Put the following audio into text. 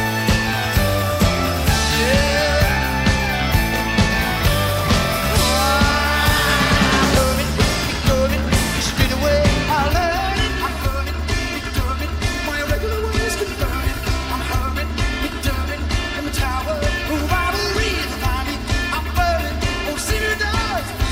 (no speech)